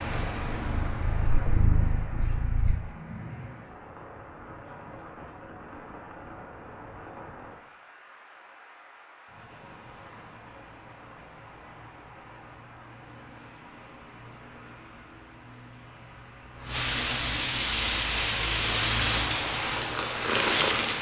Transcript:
(no speech)